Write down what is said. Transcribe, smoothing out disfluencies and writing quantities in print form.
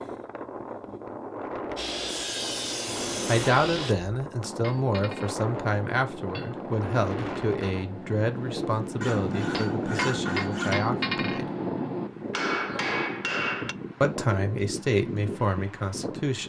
I doubted then, and still more for some time afterward, when held to a dread responsibility for the position which I occupied. What time a state may form a constitution.